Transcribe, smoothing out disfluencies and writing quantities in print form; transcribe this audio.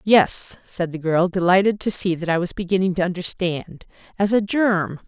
"Yes," said the girl, delighted to see that I was beginning to understand. "As a germ.